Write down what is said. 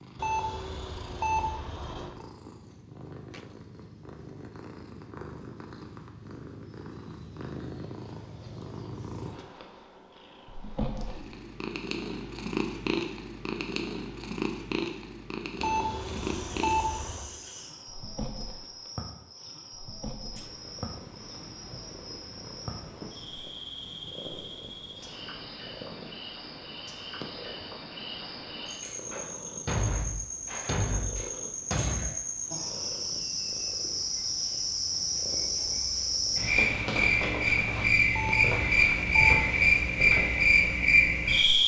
(no speech)